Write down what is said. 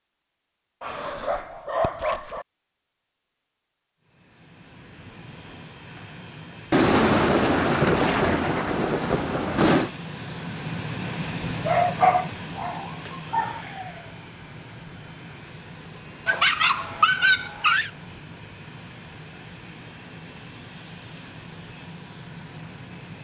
(no speech)